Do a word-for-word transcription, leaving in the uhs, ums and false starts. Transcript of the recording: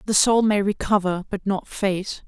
The soul may recover but not fade.